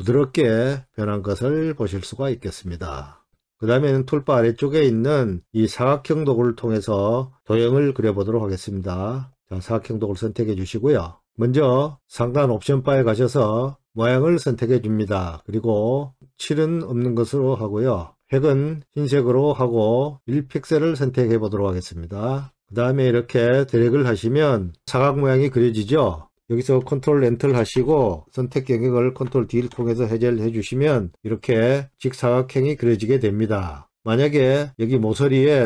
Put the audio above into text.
부드럽게 변한 것을 보실 수가 있겠습니다. 그 다음에는 툴바 아래쪽에 있는 이 사각형 도구를 통해서 도형을 그려보도록 하겠습니다. 자, 사각형 도구를 선택해 주시고요. 먼저 상단 옵션 바에 가셔서 모양을 선택해 줍니다. 그리고 칠은 없는 것으로 하고요. 획은 흰색으로 하고 1픽셀을 선택해 보도록 하겠습니다. 그 다음에 이렇게 드래그를 하시면 사각 모양이 그려지죠. 여기서 컨트롤 엔터를 하시고 선택 영역을 컨트롤 D를 통해서 해제를 해주시면 이렇게 직사각형이 그려지게 됩니다. 만약에 여기 모서리에